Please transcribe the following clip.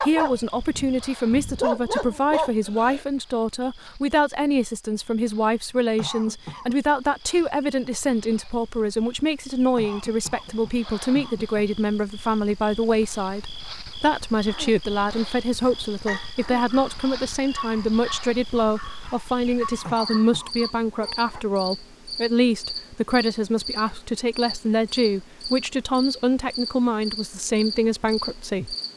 Here was an opportunity for Mr. Tulliver to provide for his wife and daughter without any assistance from his wife's relations and without that too evident descent into pauperism which makes it annoying to respectable people to meet the degraded member of the family by the wayside. That might have cheered the lad and fed his hopes a little, if there had not come at the same time the much-dreaded blow of finding that his father must be a bankrupt after all. At least, the creditors must be asked to take less than their due, which to Tom's untechnical mind was the same thing as bankruptcy.